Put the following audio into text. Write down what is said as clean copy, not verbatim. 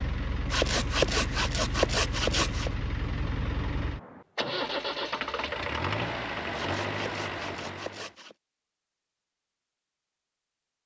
(no speech)